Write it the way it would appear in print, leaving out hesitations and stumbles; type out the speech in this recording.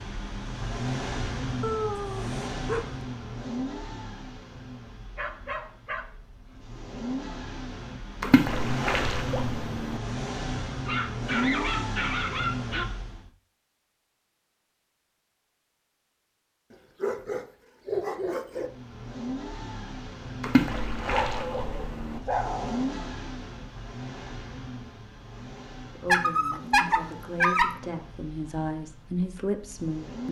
Death in his eyes, and his lips moved.